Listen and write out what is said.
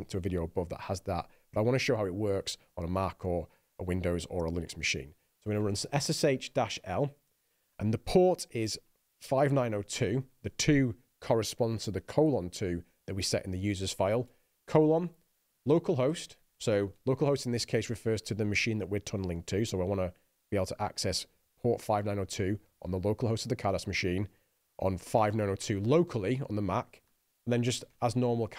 to a video above that has that, but I want to show how it works on a Mac or a Windows or a Linux machine. So we're going to run SSH-L, and the port is 5902. The 2 corresponds to the :2 that we set in the user's file. : localhost. So localhost in this case refers to the machine that we're tunneling to. So I want to be able to access port 5902 on the localhost of the Kados machine, on 5902 locally on the Mac, and then just as normal